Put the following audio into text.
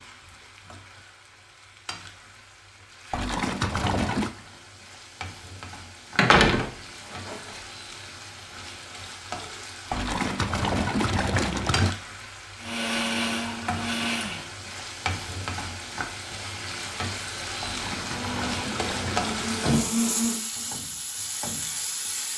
(no speech)